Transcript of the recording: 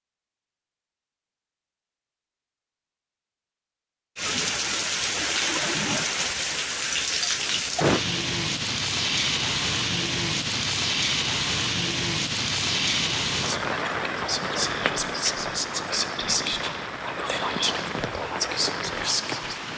(no speech)